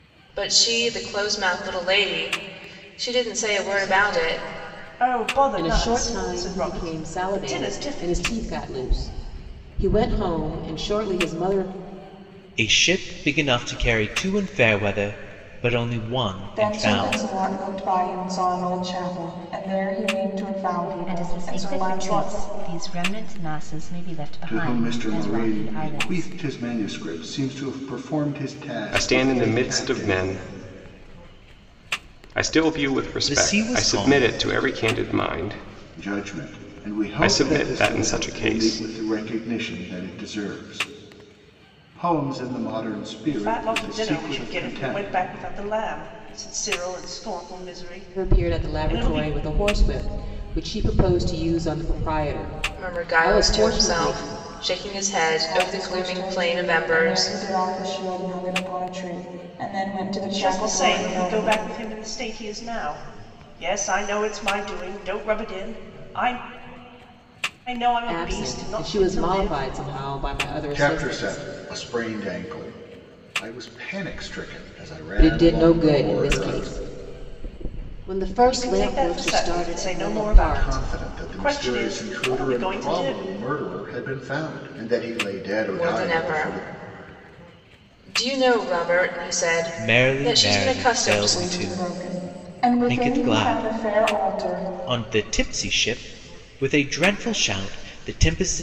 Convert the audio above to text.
But she, the close-mouthed little lady, she didn't say a word about it. Oh, bother nuts. In a short time, he became salivating, and his teeth got loose. He went home, and shortly his mother... A ship big enough to carry 2 in fair weather, but only 1 in foul. Then Sir Lancelot looked by and saw an old chapel, and there he came to a foul people. And as the sacred retreats, these remnant masses may be left behind. To whom Mr. Lorraine bequeathed his manuscript seems to have performed his task. I stand in the midst of men. I still view with respect. I submit it to every candid mind. Judgment, and we hope I submit that in such a case, with the recognition that it deserves. Poems in the modern spirit. Fat lot of dinner we should get if we went back without the lamb, said Cyril in scornful misery. He appeared at the laboratory with a horsewhip, which he proposed to use on the proprietor. Murmured Giles to himself, shaking his head over the glooming plain of embers. He took off his shield and hung it upon a tree, and then went to the chapel. Just the same, if we go back with him in the state he is now. Yes, I know it's my doing. Don't rub it in. I know I'm a beast. And she was mollified somehow by my other assistants. Chapter 7. A sprained ankle. I was panic-stricken as I ran. But it did no good in this case. When the first lamp works were started, say no more about it. Confident that the mysterious intruder and probable murderer had been found, and that he lay dead or died. More than ever. Do you know, Robert, he said, that she's been accustomed to naked glad on the tipsy ship. With a dreadful shout, the tempest